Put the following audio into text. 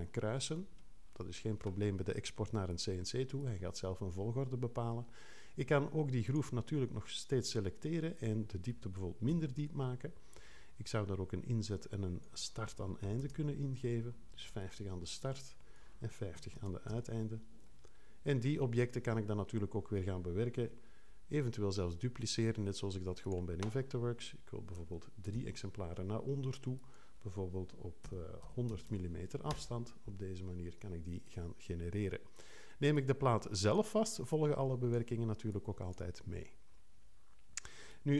kruisen. Dat is geen probleem bij de export naar een CNC toe. Hij gaat zelf een volgorde bepalen. Ik kan ook die groef natuurlijk nog steeds selecteren en de diepte bijvoorbeeld minder diep maken. Ik zou daar ook een inzet en een start aan einde kunnen ingeven. Dus 50 aan de start en 50 aan de uiteinde. En die objecten kan ik dan natuurlijk ook weer gaan bewerken. Eventueel zelfs dupliceren, net zoals ik dat gewoon bij Vectorworks. Ik wil bijvoorbeeld 3 exemplaren naar onder toe. Bijvoorbeeld op 100 mm afstand. Op deze manier kan ik die gaan genereren. Neem ik de plaat zelf vast, volgen alle bewerkingen natuurlijk ook altijd mee. Nu,